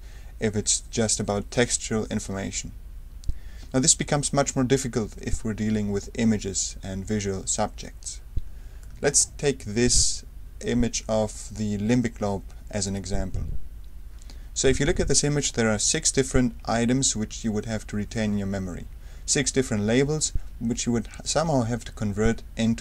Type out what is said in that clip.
if it's just about textual information. Now this becomes much more difficult if we're dealing with images and visual subjects. Let's take this image of the limbic lobe as an example. So if you look at this image, there are 6 different items which you would have to retain in your memory. 6 different labels which you would somehow have to convert into